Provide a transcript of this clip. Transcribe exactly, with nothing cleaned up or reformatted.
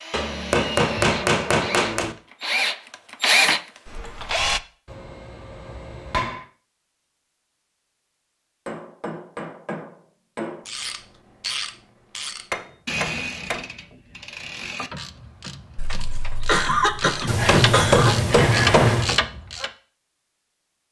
(no speech)